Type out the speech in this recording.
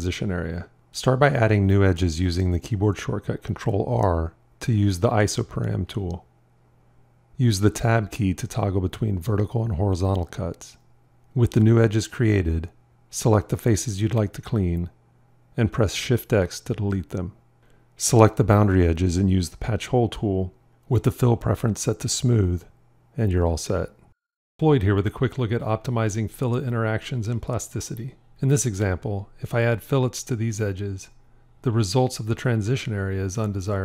transition area. Start by adding new edges using the keyboard shortcut Ctrl-R to use the isoparam tool. Use the Tab key to toggle between vertical and horizontal cuts. With the new edges created, select the faces you'd like to clean and press Shift-X to delete them. Select the boundary edges and use the Patch Hole tool with the fill preference set to smooth, and you're all set. Floyd here with a quick look at optimizing fillet interactions and plasticity. In this example, if I add fillets to these edges, the results of the transition area is undesirable.